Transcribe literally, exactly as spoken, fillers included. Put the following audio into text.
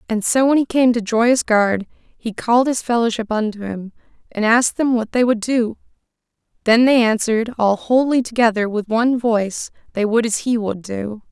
And so when he came to Joyous Gard, he called his fellowship unto him, and asked them what they would do. Then they answered, all wholly together with one voice, they would as he would do.